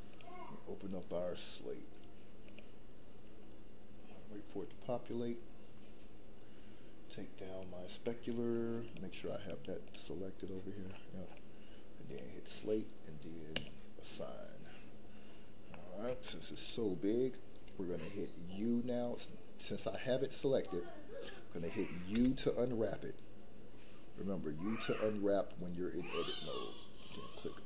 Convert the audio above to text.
Open up our slate. Wait for it to populate. Take down my specular. Make sure I have that selected over here. Yep. And then hit slate and then assign. Alright, since it's so big, we're going to hit U now. Since I have it selected, I'm going to hit U to unwrap it. Remember, U to unwrap when you're in edit mode. Then click